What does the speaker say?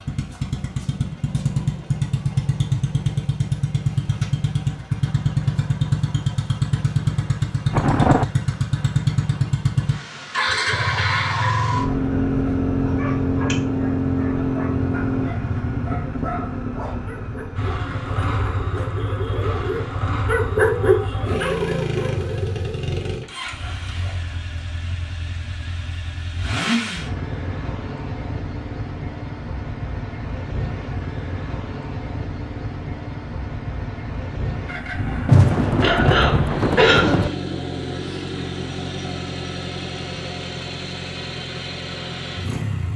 (no speech)